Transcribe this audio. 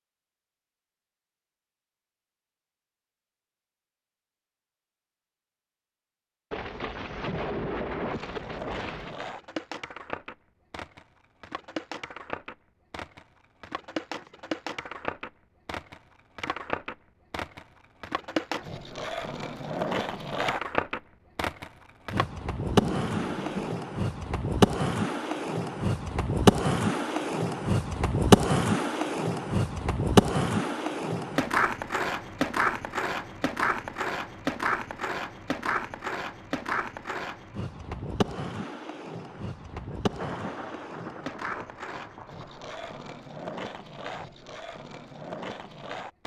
(no speech)